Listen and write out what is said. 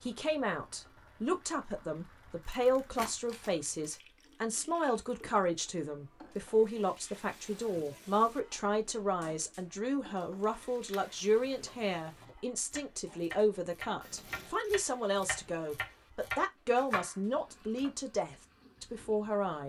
He came out, looked up at them, the pale cluster of faces, and smiled good courage to them. Before he locked the factory door, Margaret tried to rise and drew her ruffled, luxuriant hair instinctively over the cut. Find me someone else to go, but that girl must not bleed to death. Before her eyes.